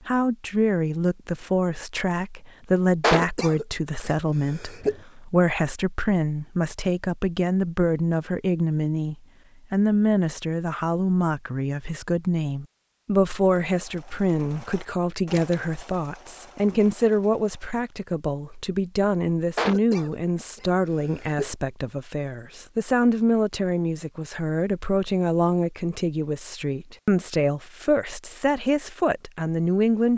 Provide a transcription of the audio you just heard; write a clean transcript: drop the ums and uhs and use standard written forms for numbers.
How dreary looked the forest track that led backward to the settlement, where Hester Prynne must take up again the burden of her ignominy, and the minister the hollow mockery of his good name. Before Hester Prynne could call together her thoughts and consider what was practicable to be done in this new and startling aspect of affairs, the sound of military music was heard approaching along a contiguous street. Ramsdale first set his foot on the New England